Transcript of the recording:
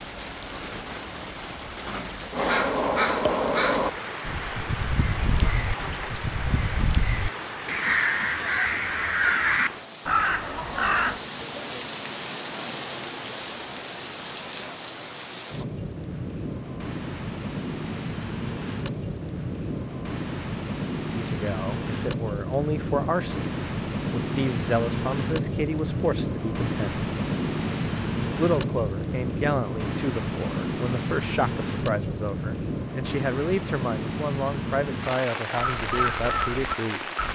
To go, if it were only for our sakes. With these zealous promises, Katy was forced to be content. Little Clover came gallantly to the fore when the first shock of surprise was over, and she had relieved her mind with one long private cry over having to do without Peter Plute.